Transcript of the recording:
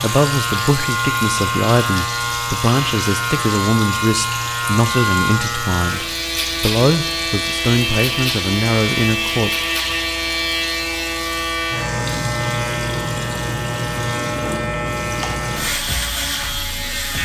Above was the bushy thickness of the ivy, the branches as thick as a woman's wrist, knotted and intertwined. Below was the stone pavement of a narrow inner court.